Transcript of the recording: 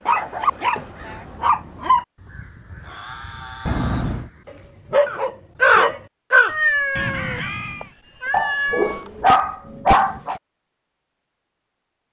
(no speech)